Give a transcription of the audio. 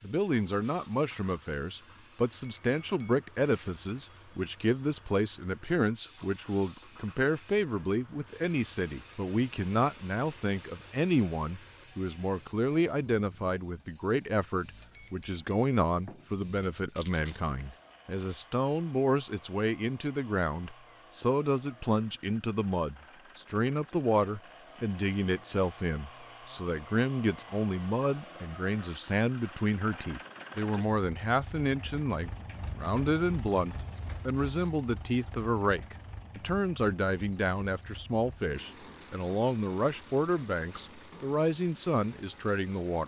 The buildings are not mushroom affairs, but substantial brick edifices which give this place an appearance which will compare favorably with any city. But we cannot now think of anyone who is more clearly identified with the great effort which is going on for the benefit of mankind. As a stone bores its way into the ground, so does it plunge into the mud, stirring up the water and digging itself in, so that Grim gets only mud and grains of sand between her teeth. They were more than half an inch in length, rounded and blunt, and resembled the teeth of a rake. The terns are diving down after small fish, and along the rush border banks, the rising sun is treading the water.